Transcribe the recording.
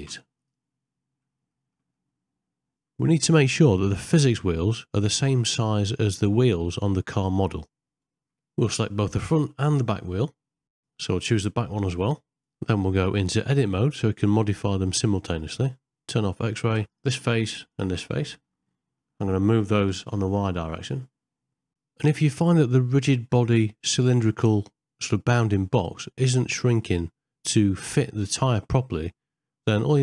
We need to make sure that the physics wheels are the same size as the wheels on the car model. We'll select both the front and the back wheel, so we'll choose the back one as well. Then we'll go into edit mode so we can modify them simultaneously. Turn off X-ray, this face and this face. I'm going to move those on the Y direction. And if you find that the rigid body cylindrical sort of bounding box isn't shrinking to fit the tyre properly, then all you